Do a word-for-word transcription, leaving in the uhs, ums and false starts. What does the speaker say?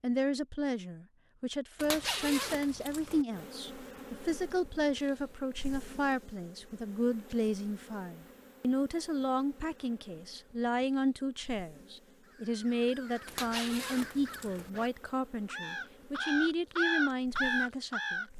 And there is a pleasure which at first transcends everything else, the physical pleasure of approaching a fireplace with a good blazing fire. You notice a long packing case lying on two chairs. It is made of that fine, unequaled white carpentry which immediately reminds me of Nagasaki.